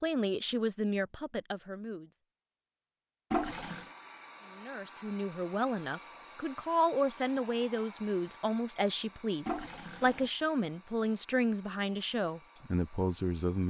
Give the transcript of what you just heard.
Plainly, she was the mere puppet of her moods. A nurse who knew her well enough could call or send away those moods almost as she pleased, like a showman pulling strings behind a show. And the posers of